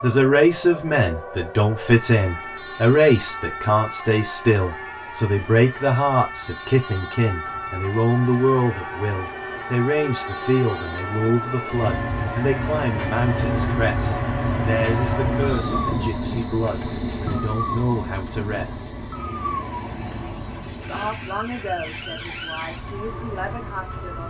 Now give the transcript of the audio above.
There's a race of men that don't fit in, a race that can't stay still, so they break the hearts of kith and kin, and they roam the world at will. They range the field and they rove the flood, and they climb the mountain's crest. Theirs is the curse of the gypsy blood, and they don't know how to rest. Off long ago, said his wife to his beloved hospital,